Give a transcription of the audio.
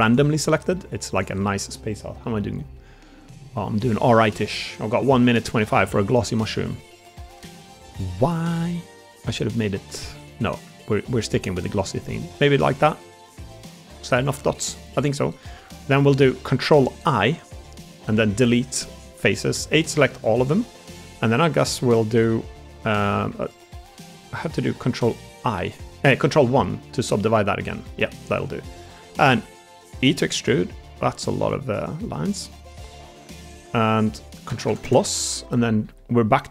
randomly selected. It's like a nice space out. How am I doing? Oh, I'm doing alright-ish. I've got 1 minute 25 for a glossy mushroom. Why? I should have made it... No, we're sticking with the glossy theme. Maybe like that? Is that enough dots? I think so. Then we'll do Control-I and then delete faces. 8, select all of them. And then I guess we'll do... I have to do Control-I. Control-1 to subdivide that again. Yeah, that'll do. And E to extrude. That's a lot of lines. And Control+, and then we're back